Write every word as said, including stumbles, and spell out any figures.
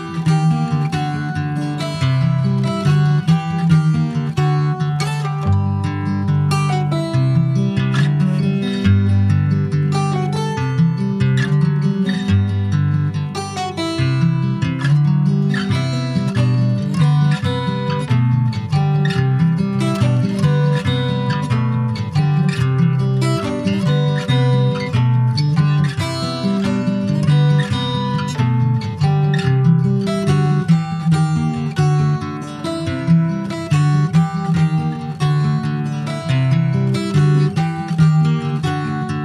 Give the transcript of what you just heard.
(no speech)